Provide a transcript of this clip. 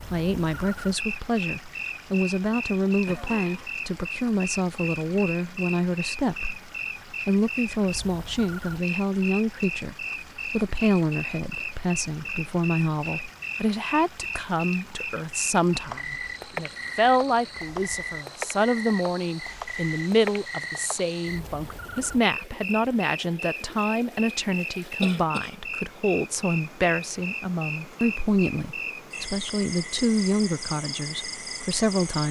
I ate my breakfast with pleasure, and was about to remove a plank to procure myself a little water when I heard a step, and looking through a small chink, I beheld a young creature, with a pail on her head, passing before my hovel. But it had to come to earth sometime, and it fell like Lucifer, son of the morning, in the middle of the same bunker. Miss Mapp had not imagined that time and eternity combined could hold so embarrassing a moment. Very poignantly, especially the two younger cottagers, for several times